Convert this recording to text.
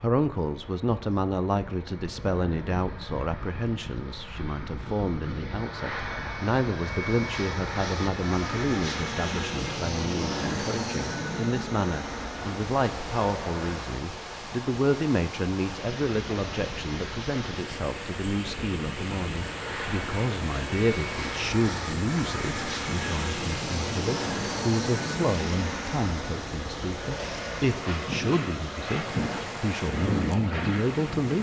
Her uncle's was not a manner likely to dispel any doubts or apprehensions she might have formed in the outset. Neither was the glimpse she had had of Madame Mantalini's establishment by any means encouraging. In this manner, and with like powerful reasoning, did the worthy matron meet every little objection that presented itself to the new scheme of the morning. "Because, my dear, if we should lose it," rejoined Mr. Philip, who was a slow and time-taking speaker, "if we should lose it, we shall no longer be able to live